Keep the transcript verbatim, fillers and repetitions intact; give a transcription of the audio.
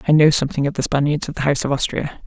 I know something of the Spaniards of the House of Austria.